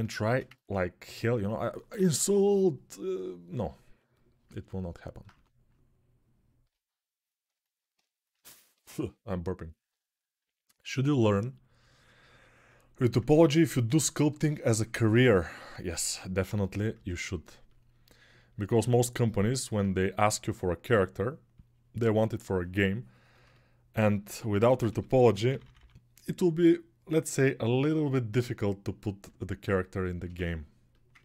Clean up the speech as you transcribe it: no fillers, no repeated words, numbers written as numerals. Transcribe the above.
and try like hell, you know, insult. No, it will not happen. I'm burping. Should you learn with topology if you do sculpting as a career? Yes, definitely you should. Because most companies, when they ask you for a character, they want it for a game. And without topology, it will be, let's say, a little bit difficult to put the character in the game.